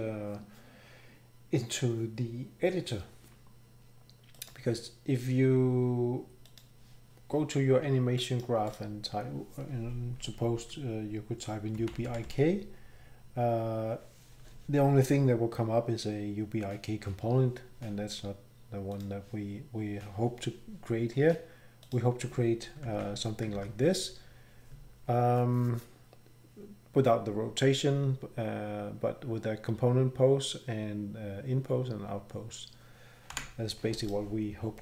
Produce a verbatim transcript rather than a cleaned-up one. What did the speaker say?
uh, into the editor, because if you go to your animation graph and type, and suppose uh, you could type in U B I K, uh, the only thing that will come up is a U B I K component, and that's not the one that we we hope to create here. We hope to create uh, something like this, um, without the rotation, uh, but with a component pose and uh, in pose and out pose. That's basically what we hope